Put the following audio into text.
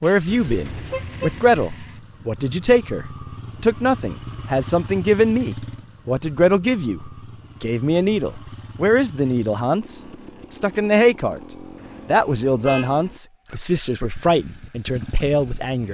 Where have you been? With Gretel. What did you take her? Took nothing. Had something given me. What did Gretel give you? Gave me a needle. Where is the needle, Hans? Stuck in the hay cart. That was ill done, Hans. The sisters were frightened and turned pale with anger.